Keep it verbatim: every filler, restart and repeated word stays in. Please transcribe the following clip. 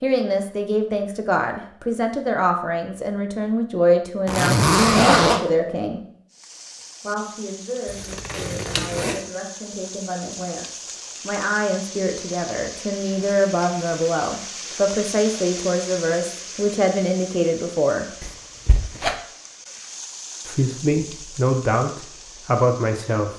Hearing this, they gave thanks to God, presented their offerings, and returned with joy to announce the news to their king. Whilst he observed the spirit and I the direction taken by my glance, my eye and spirit together turned neither above nor below, but precisely towards the verse which had been indicated before. Excuse me, no doubt about myself.